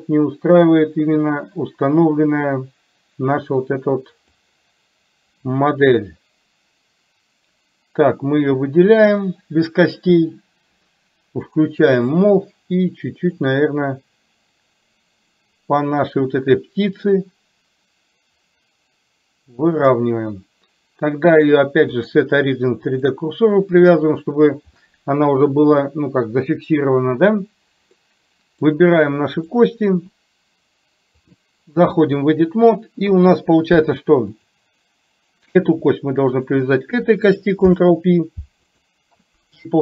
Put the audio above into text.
не устраивает именно установленная наша вот эта вот модель. Так, мы ее выделяем без костей, включаем мов и чуть-чуть, наверное, по нашей вот этой птице выравниваем. Тогда ее опять же с Set Origin 3D курсору привязываем, чтобы она уже была, ну как, зафиксирована, да? Выбираем наши кости, заходим в Edit Mode, и у нас получается, что эту кость мы должны привязать к этой кости, Ctrl-P.